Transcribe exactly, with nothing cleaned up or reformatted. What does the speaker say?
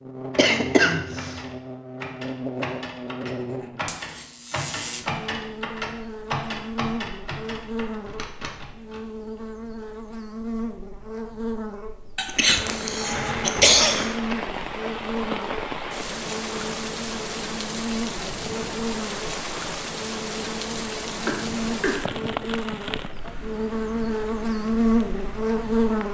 (no speech)